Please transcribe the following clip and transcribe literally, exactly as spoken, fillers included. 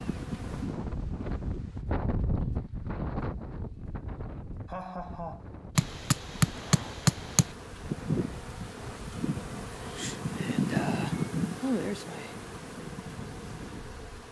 And, uh, oh, there's my